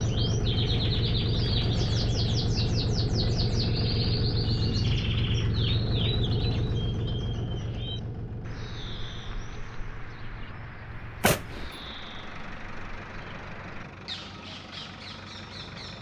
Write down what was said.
(no speech)